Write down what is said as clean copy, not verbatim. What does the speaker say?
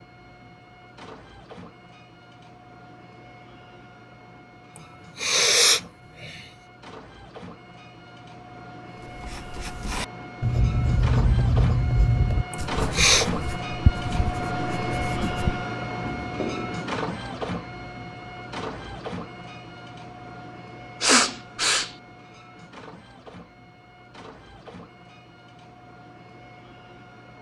(no speech)